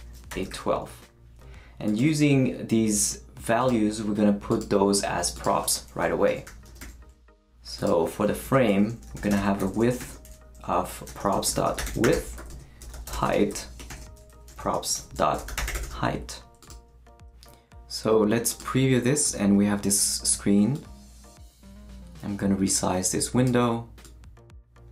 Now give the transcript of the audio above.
a 12. And using these values, we're going to put those as props right away. So for the frame, we're going to have a width of props.width, height props.height. So let's preview this, and we have this screen. I'm going to resize this window.